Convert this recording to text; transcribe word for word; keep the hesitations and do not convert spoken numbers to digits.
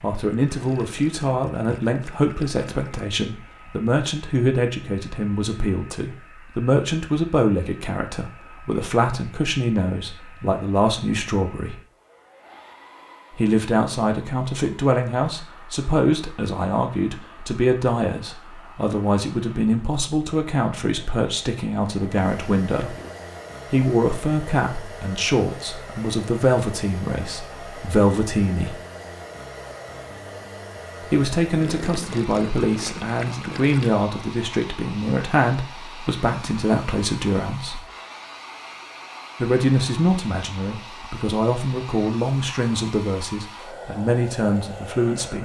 After an interval of futile and at length hopeless expectation, the merchant who had educated him was appealed to. The merchant was a bow-legged character, with a flat and cushiony nose, like the last new strawberry. He lived outside a counterfeit dwelling house, supposed, as I argued, to be a dyer's, otherwise it would have been impossible to account for his perch sticking out of the garret window. He wore a fur cap and shorts, and was of the velveteen race, velvetini. He was taken into custody by the police, and, the green yard of the district being near at hand, was backed into that place of durance. The readiness is not imaginary, because I often recall long strings of the verses and many terms of the fluent speech